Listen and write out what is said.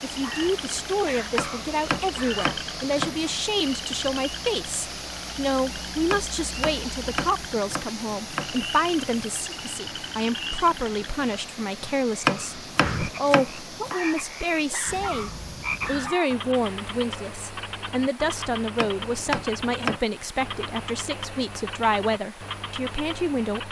If you do, the story of this will get out everywhere, and I shall be ashamed to show my face. No, we must just wait until the Cock girls come home, and bind them to secrecy. I am properly punished for my carelessness. Oh, what will Miss Barry say? It was very warm and windless, and the dust on the road was such as might have been expected after 6 weeks of dry weather. To your pantry window